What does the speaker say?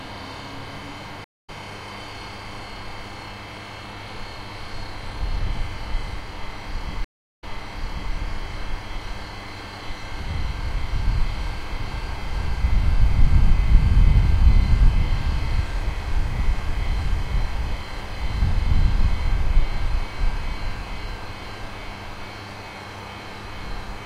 (no speech)